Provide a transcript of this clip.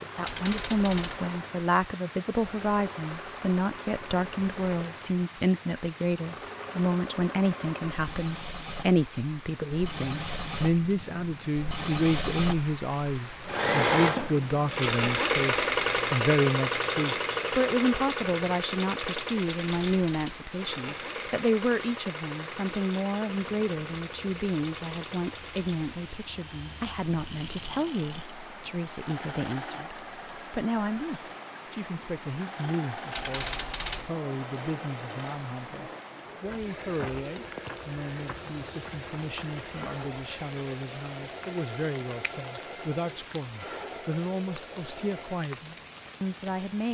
That wonderful moment when, for lack of a visible horizon, the not yet darkened world seems infinitely greater, a moment when anything can happen, anything be believed in. And in this attitude he raised only his eyes, his lids grew darker than his face, and very much creased. For it was impossible that I should not perceive in my new emancipation that they were each of them something more and greater than the two beings I had once ignorantly pictured them. "I had not meant to tell you," Teresa eagerly answered, "but now I must." Chief Inspector Heat knew, of course, thoroughly the business of manhunting. Very thoroughly, eh? Murmured the Assistant Commissioner from under the shadow of his knife. It was very well said, without scorn, with an almost austere quietness that I had made